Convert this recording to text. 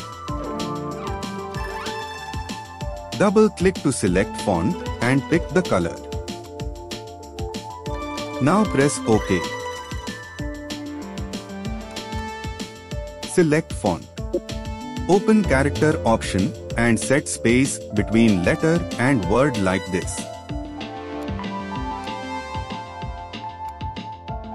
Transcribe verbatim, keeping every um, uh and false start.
Double-click to select font and pick the color. Now press OK. Select font. Open character option and set space between letter and word like this.